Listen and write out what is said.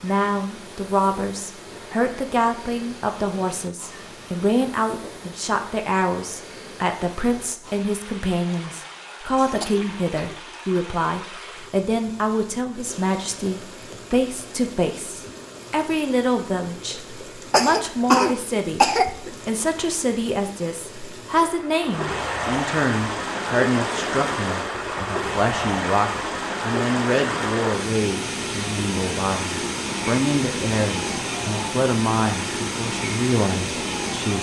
Now the robbers heard the galloping of the horses, and ran out and shot their arrows at the prince and his companions. "Call the king hither," he replied, "and then I will tell his majesty face to face. Every little village, much more a city, and such a city as this, has a name." In turn, the cardinal struck him with a flashing rocket, and then red war raged in Rainbow Valley, bringing the air and fled a mile before she realized she was